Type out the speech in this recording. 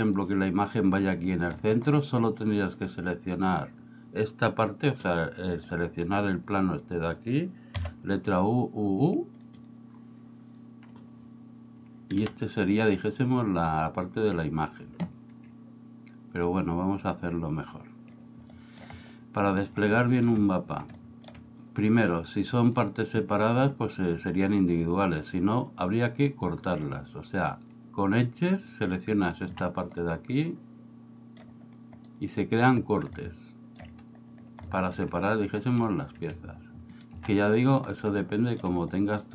ejemplo, que la imagen vaya aquí en el centro, solo tendrías que seleccionar esta parte, o sea, seleccionar el plano este de aquí, letra U, y este sería, dijésemos, la parte de la imagen. Pero bueno, vamos a hacerlo mejor. Para desplegar bien un mapa, primero, si son partes separadas, pues serían individuales, si no, habría que cortarlas, o sea, con Edges seleccionas esta parte de aquí y se crean cortes para separar, dijésemos, las piezas. Que ya digo, eso depende de cómo tengas